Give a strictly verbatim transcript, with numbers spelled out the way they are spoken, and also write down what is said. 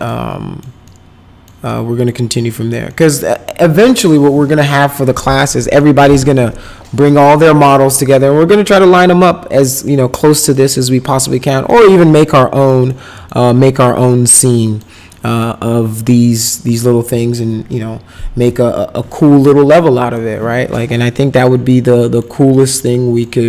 um, uh, we're going to continue from there. Because eventually what we're going to have for the class is everybody's going to bring all their models together, and we're going to try to line them up as, you know, close to this as we possibly can, or even make our own, uh, make our own scene uh, of these these little things, and, you know, make a, a cool little level out of it, right? Like, and I think that would be the the coolest thing we could